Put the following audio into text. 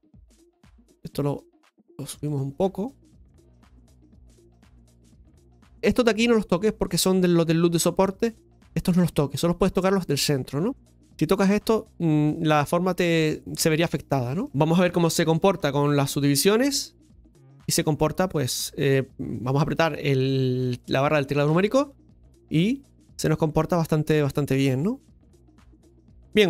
Esto lo subimos un poco. Estos de aquí no los toques porque son los del loot de soporte. Estos no los toques, solo puedes tocar los del centro, ¿no? Si tocas esto, la forma se vería afectada, ¿no? Vamos a ver cómo se comporta con las subdivisiones. Y se comporta, pues, vamos a apretar la barra del teclado numérico y se nos comporta bastante bien, ¿no? Bien,